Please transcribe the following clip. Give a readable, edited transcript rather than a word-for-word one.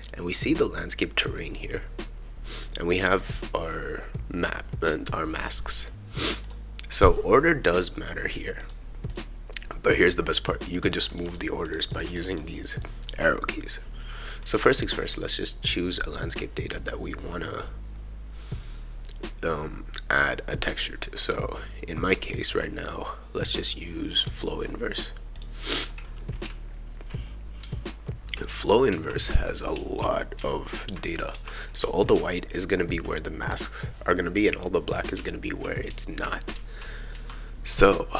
And we see the landscape terrain here, and we have our map and our masks. So order does matter here, but here's the best part. You could just move the orders by using these arrow keys. So first things first, let's just choose a landscape data that we want to add a texture to. So in my case right now, let's just use flow inverse. Flow inverse has a lot of data, so all the white is going to be where the masks are going to be, and all the black is going to be where it's not. So